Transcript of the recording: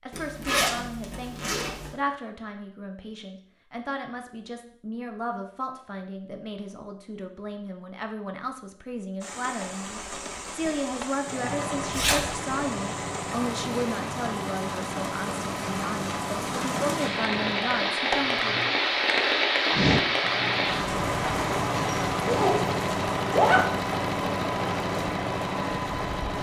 At first, Peter Darling had thanked him, but after a time he grew impatient, and thought it must be just mere love of fault-finding that made his old tutor blame him when everyone else was praising and flattering him. Celia has loved you ever since she first saw you, only she would not tell you while you were so obstinate and naughty, but before he had gone many yards, he turned to you.